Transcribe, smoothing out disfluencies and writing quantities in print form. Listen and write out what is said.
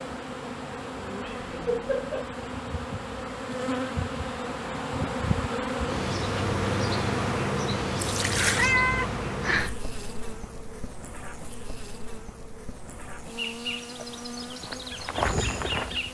(no speech)